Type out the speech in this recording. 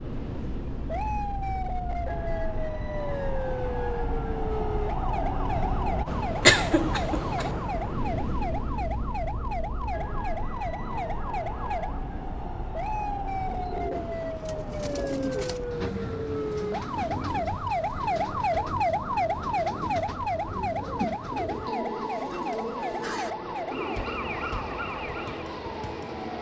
(no speech)